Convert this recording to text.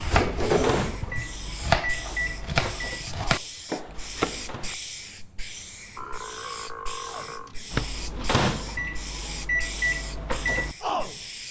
(no speech)